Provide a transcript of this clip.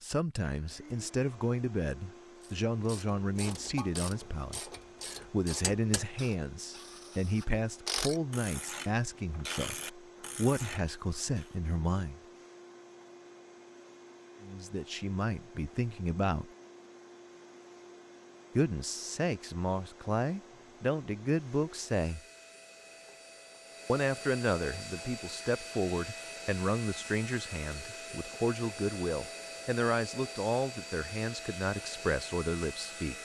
Sometimes, instead of going to bed, Jean Valjean remained seated on his pallet, with his head in his hands, and he passed whole nights asking himself, what has Cosette in her mind? Things that she might be thinking about. Goodness sakes, Marse Clay, don't the good book say? One after another, the people stepped forward and wrung the stranger's hand with cordial goodwill, and their eyes looked all that their hands could not express or their lips speak.